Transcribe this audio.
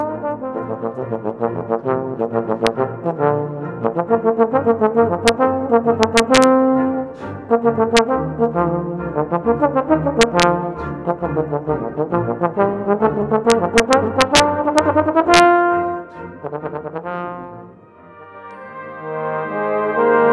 (no speech)